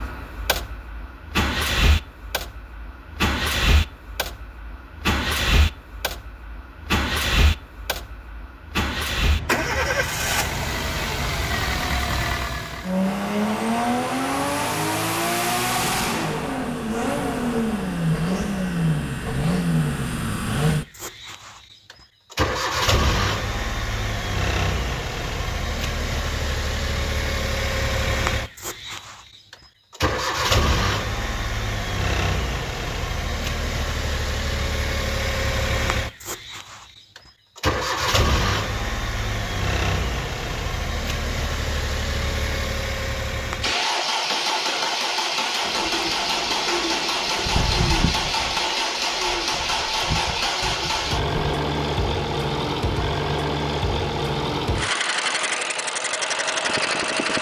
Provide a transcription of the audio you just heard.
(no speech)